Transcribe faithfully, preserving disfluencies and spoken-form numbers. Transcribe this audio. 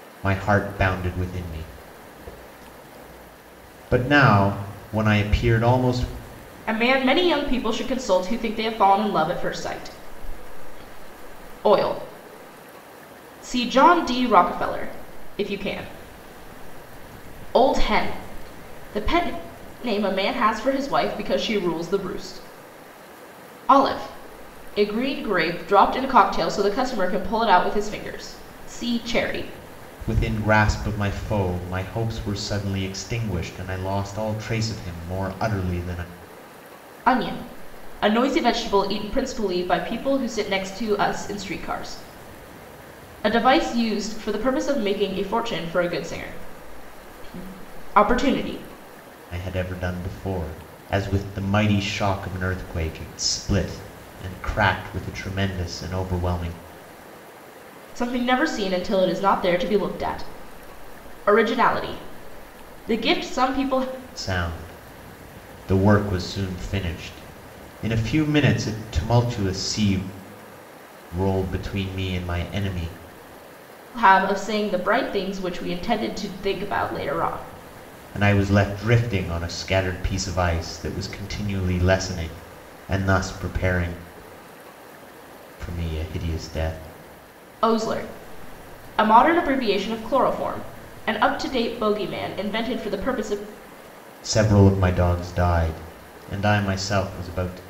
My heart bounded within me. But now, when I appeared almost... A man many young people should consult who think they have fallen in love at first sight. Oil. See John D. Rockefeller, if you can. Old Hen. The pet name a man has for his wife because she rules the roost. Olive. A green grape dropped in a cocktail so the customer can pull it out with his fingers. See Cherry. Within grasp of my foe, my hopes were suddenly extinguished, and I lost all trace of him more utterly than I... Onion. A noisy vegetable eaten principally by people who sit next to us in streetcars. A device used for the purpose of making a fortune for a good singer. Opportunity. I had ever done before, as with the mighty shock of an earthquake, it split and cracked with a tremendous and overwhelming... Something never seen until it is not there to be looked at. Originality. The gift some people... Sound. The work was soon finished. In a few minutes a tumultuous sea rolled between me and my enemy. Have of saying the bright things which we intended to think about later on. And I was left drifting on a scattered piece of ice that was continually lessening, and thus preparing for me a hideous death. Osler. A modern abbreviation of chloroform, an up-to-date bogeyman invented for the purpose of... Several of my dogs died, and I myself was about to...